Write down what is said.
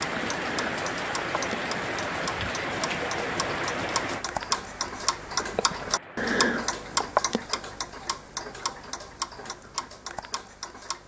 (no speech)